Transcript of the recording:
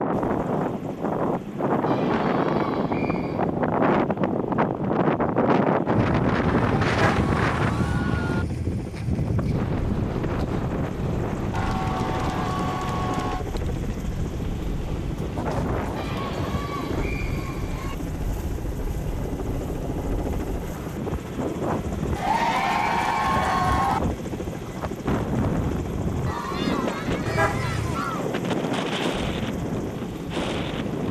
(no speech)